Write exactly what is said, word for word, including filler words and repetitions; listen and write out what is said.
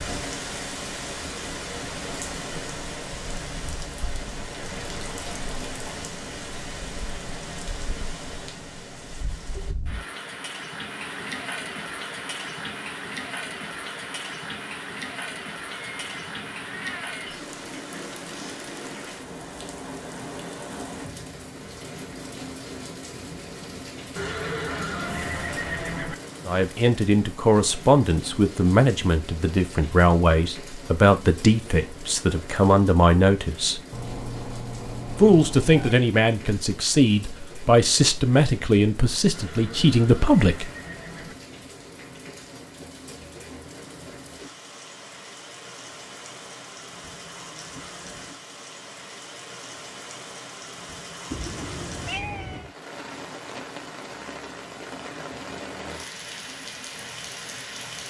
I have entered into correspondence with the management of the different railways about the defects that have come under my notice. Fools to think that any man can succeed by systematically and persistently cheating the public.